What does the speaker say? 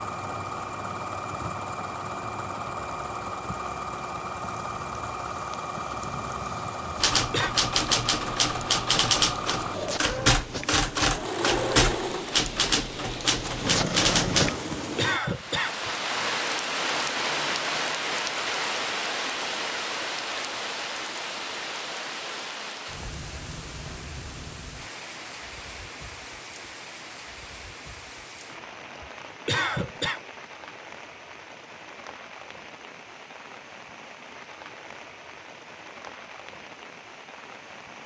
(no speech)